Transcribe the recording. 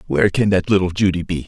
Where can that little Judy be?